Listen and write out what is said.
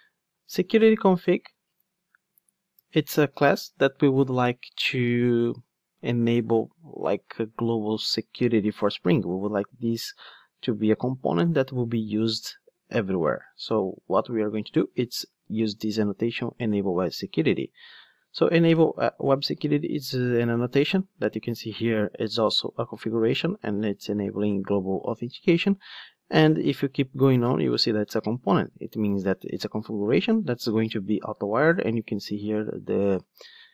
Security config, it's a class that we would like to enable like a global security for Spring. We would like this to be a component that will be used everywhere. So what we are going to do is use this annotation, enable web security. So enable web security is an annotation that you can see here. It's also a configuration, and it's enabling global authentication. And if you keep going on, you will see that it's a component. It means that it's a configuration that's going to be auto-wired, and you can see here the